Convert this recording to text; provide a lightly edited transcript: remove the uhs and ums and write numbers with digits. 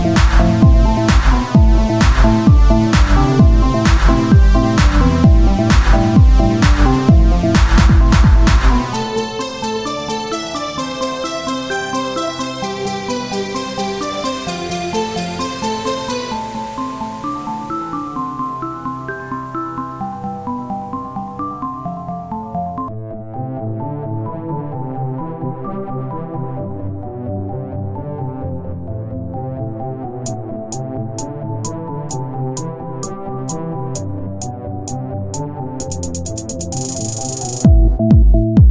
(no speech)